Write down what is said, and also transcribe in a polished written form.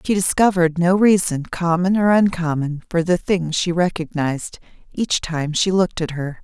He discovered no reason, common or uncommon, for the things she recognized each time she looked at her.